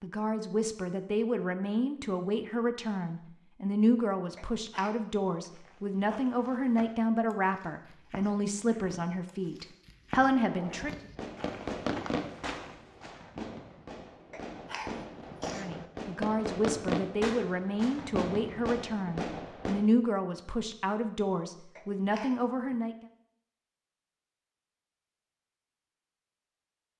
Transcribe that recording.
The guards whispered that they would remain to await her return, and the new girl was pushed out of doors with nothing over her nightgown but a wrapper and only slippers on her feet. Helen had been tricked. The guards whispered that they would remain to await her return, and the new girl was pushed out of doors with nothing over her nightgown.